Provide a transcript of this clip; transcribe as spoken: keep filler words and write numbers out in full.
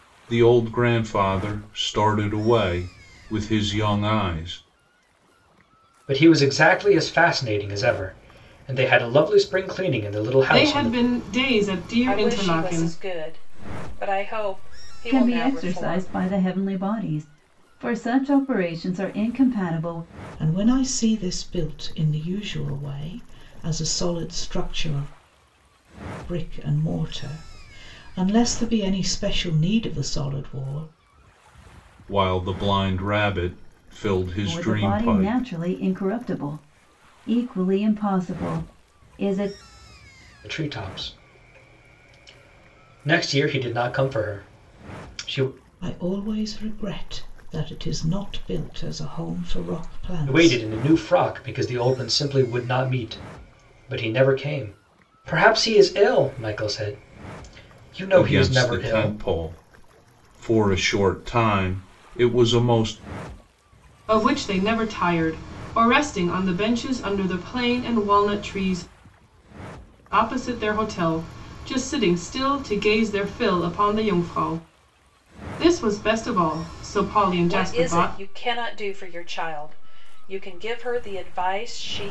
The old grandfather started away with his young eyes. But he was exactly as fascinating as ever, and they had a lovely spring cleaning in the little house. They had the... been days of deer interlocking. I wish he was as good, but I hope he can will be exercised reform. By the heavenly bodies, for such operations are incompatible. And when I see this built in the usual way, as a solid structure of brick and mortar, unless there be any special need of the solid wall. While the blind rabbit filled his or dream pipe. The body naturally incorruptible, equally impossible, is it? The treetops. Next year he did not come for her. She. I always regret that it is not built as a home for rock plants. He waited in a new frock because the old one simply would not meet. But he never came. Perhaps he is ill, Michael said. You know he was never ill. Against the tent pole. For a short time, it was a most... of which they never tired, or resting on the benches under the plane and walnut trees opposite their hotel, just sitting still to gaze their fill upon the Jungfrau. This was best of all, so Polly and Jasper thought. What is it you cannot do for your child? You can give her the advice she